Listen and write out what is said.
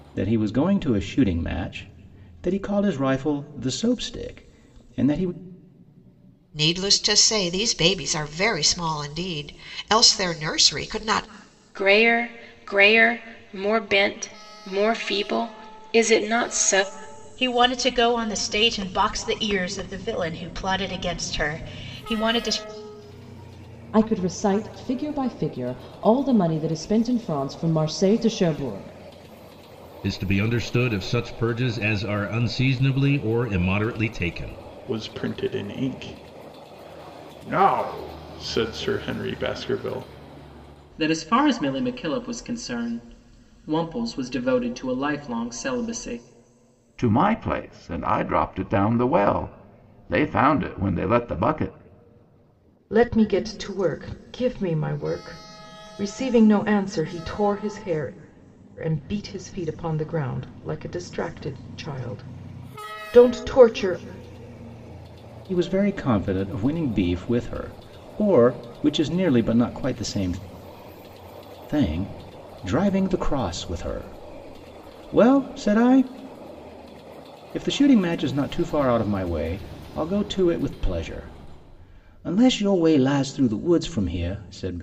that he was going to a shooting match, that he called his rifle the Soap Stick, and that he... Needless to say, these babies are very small indeed, else their nursery could not... Grayer, more bent, more feeble, is it not so? He wanted to go on the stage and box the ears of the villain who plotted against her. He wanted to... I could recite, figure by figure, all the money that is spent in France from Marseille to Cherbourg. Is to be understood of such purges as are unseasonably or immoderately taken. Was printed in ink. Now, said Sir Henry Baskerville, that as far as Millie McKillop was concerned, Wumples was devoted to a lifelong celibacy. To my place, and I dropped it down the well. They found it when they let the bucket. Let me get to work. Give me my work. Receiving no answer, he tore his hair and beat his feet upon the ground like a distracted child. Don't torture. He was very confident of winning beef with her, or, which is nearly but not quite the same thing, driving the cross with her. Well, said I, if the shooting match is not too far out of my way, I'll go to it with pleasure. Unless your way lies through the woods from here, said